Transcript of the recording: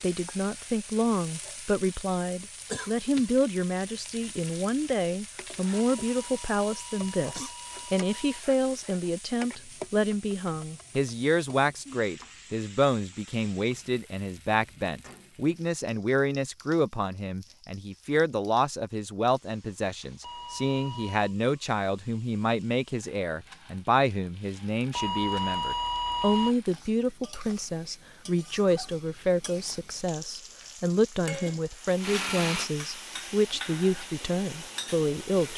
They did not think long, but replied, "Let him build, your majesty, in one day a more beautiful palace than this, and if he fails in the attempt, let him be hung." His years waxed great, his bones became wasted, and his back bent. Weakness and weariness grew upon him, and he feared the loss of his wealth and possessions, seeing he had no child whom he might make his heir, and by whom his name should be remembered. Only the beautiful princess rejoiced over Ferko's success, and looked on him with friendly glances, which the youth returned, fully ill